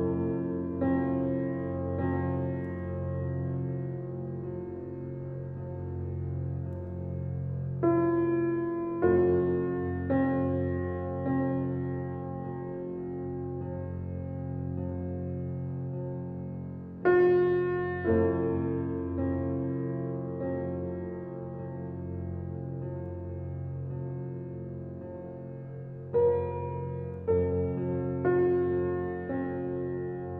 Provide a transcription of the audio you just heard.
(no speech)